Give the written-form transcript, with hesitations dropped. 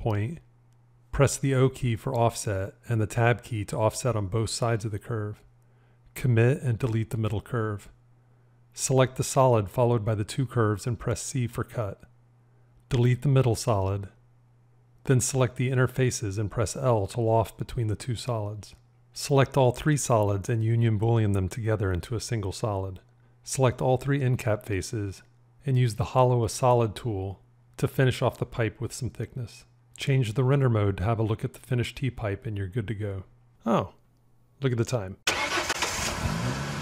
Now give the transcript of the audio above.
point, press the O key for offset and the Tab key to offset on both sides of the curve. Commit and delete the middle curve. Select the solid followed by the 2 curves and press C for cut. Delete the middle solid. Then select the interfaces and press L to loft between the 2 solids. Select all 3 solids and union boolean them together into a single solid. Select all 3 end cap faces and use the Hollow a Solid tool to finish off the pipe with some thickness. Change the render mode to have a look at the finished T-pipe and you're good to go. Oh, look at the time.